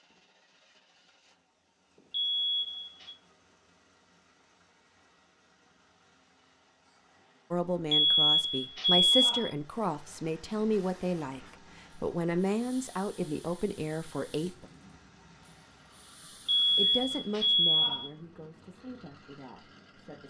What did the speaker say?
Horrible man Crosby. My sister and Crofts may tell me what they like, but when a man's out in the open air for 8, it doesn't much matter where he goes to sleep after that, said the